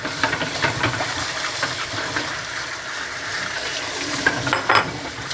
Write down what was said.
(no speech)